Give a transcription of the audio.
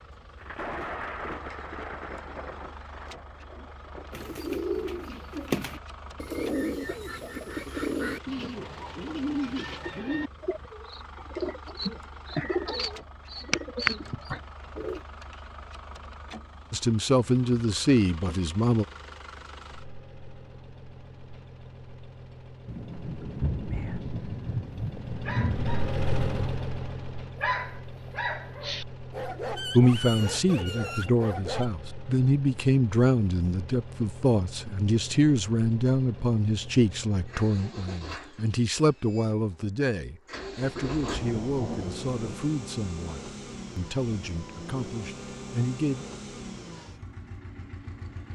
Himself into the sea, but his mama. Whom he found seated at the door of his house. Then he became drowned in the depth of thoughts, and his tears ran down upon his cheeks like torrent rain. And he slept a while of the day, after which he awoke and sought of food somewhat, intelligent, accomplished, and he gave